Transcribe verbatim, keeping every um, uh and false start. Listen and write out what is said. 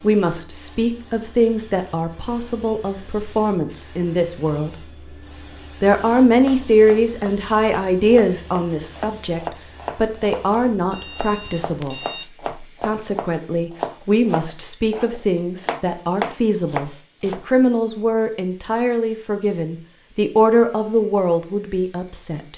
We must speak of things that are possible of performance in this world. There are many theories and high ideas on this subject, but they are not practicable. Consequently, we must speak of things that are feasible. If criminals were entirely forgiven, the order of the world would be upset.